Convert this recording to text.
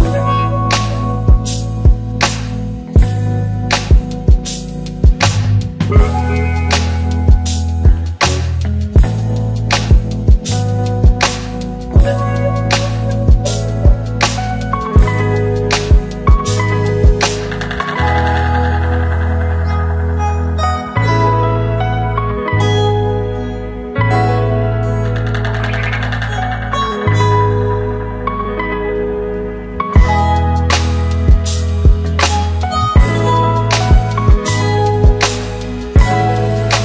(no speech)